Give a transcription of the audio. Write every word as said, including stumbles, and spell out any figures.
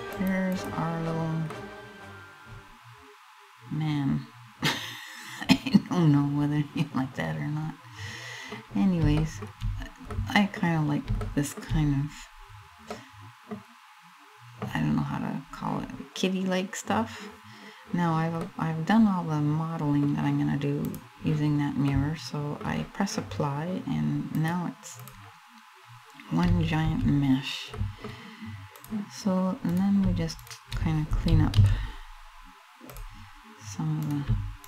Here's our little man. I don't know whether you like that or not. Anyways, I kind of like this kind of, I don't know how to call it, kitty-like stuff. Now I've, I've done all the modeling that I'm going to do using that mirror, so I press apply and now it's one giant mesh. So, and then we just kind of clean up some of the